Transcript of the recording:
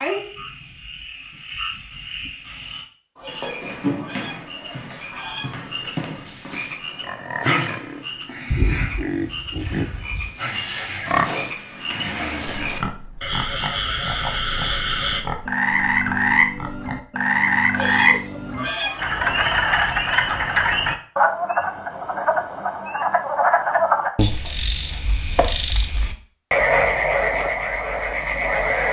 Fine.